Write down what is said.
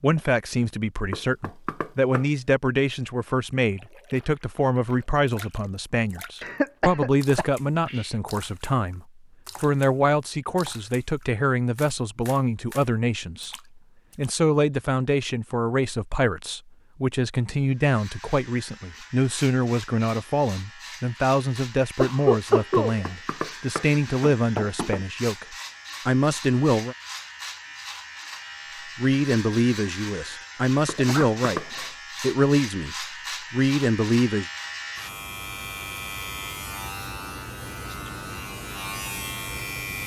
One fact seems to be pretty certain, that when these depredations were first made, they took the form of reprisals upon the Spaniards. Probably this got monotonous in course of time, for in their wild sea courses they took to harrying the vessels belonging to other nations, and so laid the foundation for a race of pirates, which has continued down to quite recently. No sooner was Granada fallen than thousands of desperate Moors left the land, disdaining to live under a Spanish yoke. I must and will read and believe as you list. I must and will write. It relieves me. Read and believe as